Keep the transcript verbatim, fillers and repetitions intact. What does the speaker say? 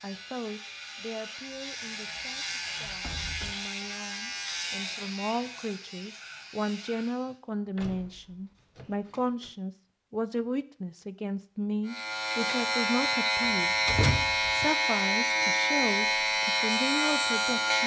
I thought they appear in the self-esteem in my own and from all creatures, one general condemnation. My conscience was a witness against me which I could not appease. Suffice to show the continual protection